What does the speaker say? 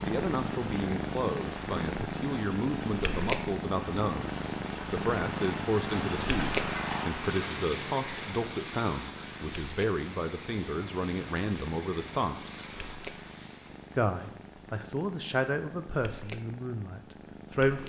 The other nostril being closed by a peculiar movement of the muscles about the nose. The breath is forced into the tube and produces a soft, dulcet sound, which is varied by the fingers running at random over the stops. Guy, I saw the shadow of a person in the moonlight, thrown